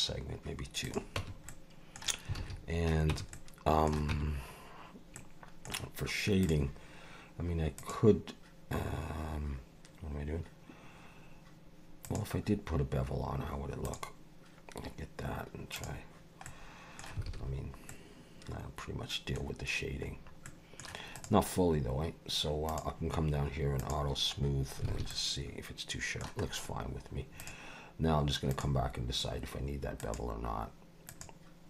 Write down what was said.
segment, maybe 2. And for shading, I mean, I could, what am I doing? Well, if I did put a bevel on, how would it look? I'll get that and try. I mean, I'll pretty much deal with the shading. Not fully though, right? So I can come down here and auto smooth and just see if it's too sharp. Looks fine with me. Now I'm just going to come back and decide if I need that bevel or not.